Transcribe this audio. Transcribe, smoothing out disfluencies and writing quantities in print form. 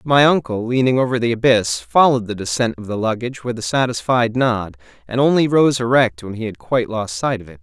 My uncle, leaning over the abyss, followed the descent of the luggage with a satisfied nod, and only rose erect when he had quite lost sight of it.